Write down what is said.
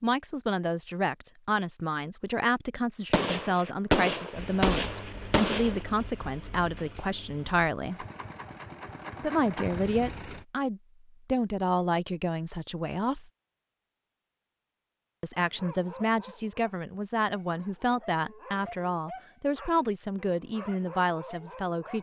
Mike's was one of those direct, honest minds which are apt to concentrate themselves on the crisis of the moment, and to leave the consequence out of the question entirely. "But my dear Lydia, I don't at all like your going such a way off." The actions of His Majesty's government was that of one who felt that, after all, there was probably some good even in the vilest of his fellow creatures.